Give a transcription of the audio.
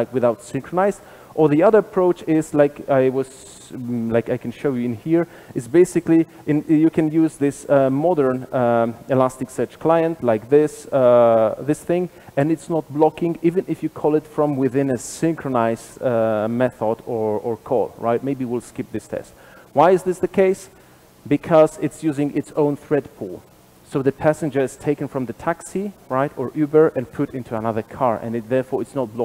without synchronized. Or the other approach is like I can show you in here, is basically you can use this modern Elasticsearch client like this thing, and it's not blocking even if you call it from within a synchronized method or call, right? Maybe we'll skip this test. Why is this the case? Because it's using its own thread pool. So the passenger is taken from the taxi, right, or Uber, and put into another car, and therefore it's not blocking.